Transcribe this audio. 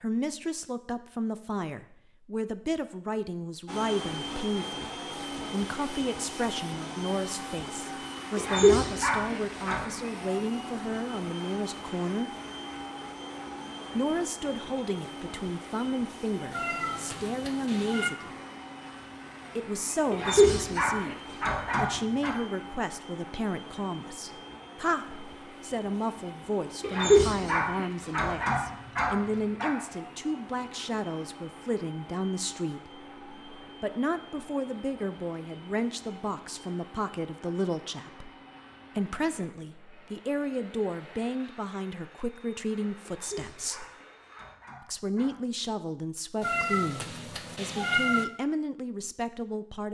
Her mistress looked up from the fire, where the bit of writing was writhing painfully, and caught the expression of Nora's face. Was there not a stalwart officer waiting for her on the nearest corner? Nora stood holding it between thumb and finger, staring amazedly. It was so this Christmas Eve, but she made her request with apparent calmness. "Ha!" said a muffled voice from the pile of arms and legs, and in an instant 2 black shadows were flitting down the street. But not before the bigger boy had wrenched the box from the pocket of the little chap. And presently, the area door banged behind her quick retreating footsteps. Were neatly shoveled and swept clean as became the eminently respectable part